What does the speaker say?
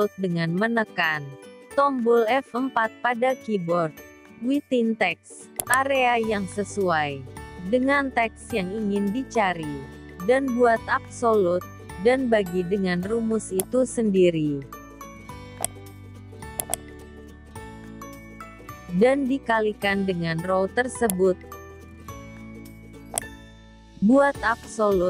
dengan menekan tombol F4 pada keyboard. Within text, area yang sesuai dengan teks yang ingin dicari, dan buat absolute, dan bagi dengan rumus itu sendiri. Dan dikalikan dengan row tersebut. Buat absolute.